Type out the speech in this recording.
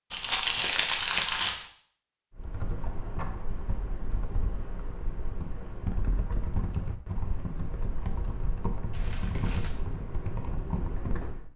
(no speech)